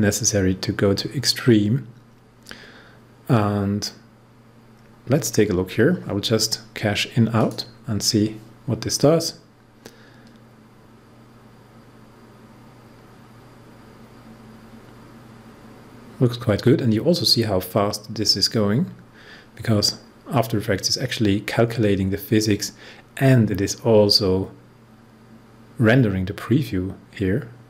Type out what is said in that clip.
necessary to go to extreme. And let's take a look here. I will just cache in out and see what this does. Looks quite good, and you also see how fast this is going, because After Effects is actually calculating the physics, and it is also rendering the preview here